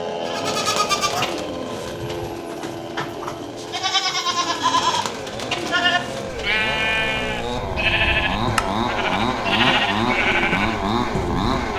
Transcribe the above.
(no speech)